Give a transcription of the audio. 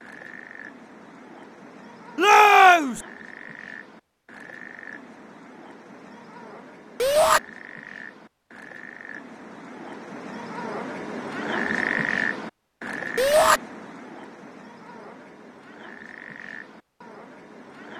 Loose! What? What?